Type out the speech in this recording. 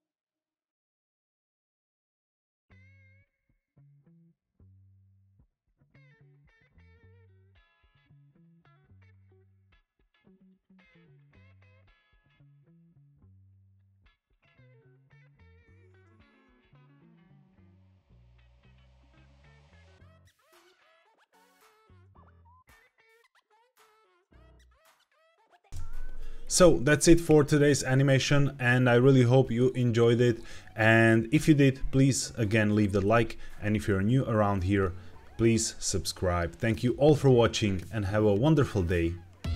So that's it for today's animation, and I really hope you enjoyed it. And if you did, please again leave the like, and if you're new around here, please subscribe. Thank you all for watching and have a wonderful day.